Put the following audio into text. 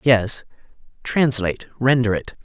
Yes. Translate, render it.